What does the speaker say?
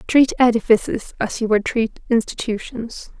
Treat edifices as you would treat institutions.